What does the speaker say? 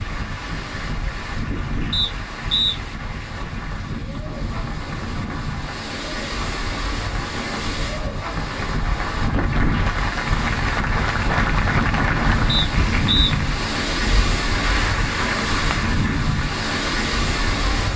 (no speech)